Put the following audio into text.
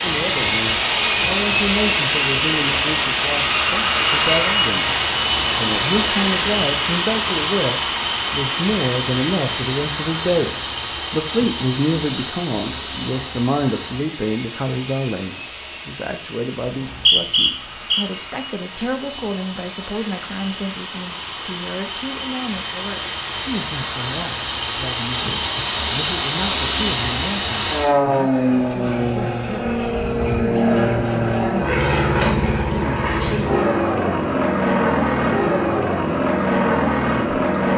On the other hand, all earthly motion for resuming the anxious life itself if it died out in it, and at his time of life his actual wealth was more than enough for the rest of his days. The fleet was nearly becalmed, whilst the mind of Felipe Nicolaes was actuated by these reflections. I had expected a terrible scolding, but I suppose my crime simply seemed to her too enormous for words. "He is not far off," replied the negro, "and if it were not for fear of my master, perhaps I would tell you where he was. However, we cannot seize him till we reach a cave safely in his caverns. It is no harm to interest you, just as